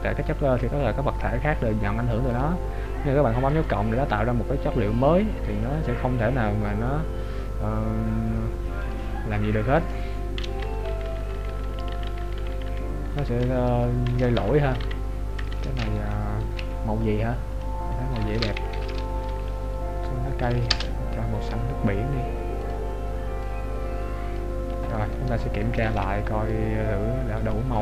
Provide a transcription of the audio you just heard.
Cả các chất thì có là các vật thể khác đều nhận ảnh hưởng từ nó. Nhưng các bạn không bấm dấu cộng để nó tạo ra một cái chất liệu mới thì nó sẽ không thể nào mà nó làm gì được hết, nó sẽ gây lỗi ha. Cái này màu gì hả? Thấy màu gì đẹp, lá cây cho màu xanh nước biển đi. Rồi chúng ta sẽ kiểm tra lại coi thử đã đủ màu